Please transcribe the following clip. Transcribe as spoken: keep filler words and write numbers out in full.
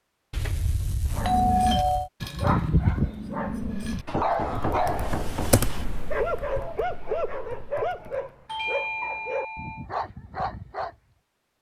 (no speech)